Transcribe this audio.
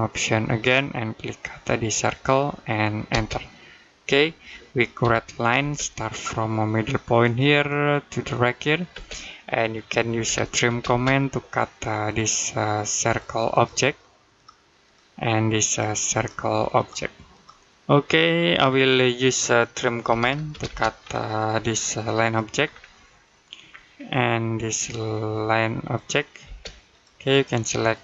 option again and klik tadi circle and enter. Okay, we create line start from a middle point here to the right here, and you can use a trim command to cut this circle object and this circle object. Okay, I will use a trim command to cut this line object and this line object. Okay, you can select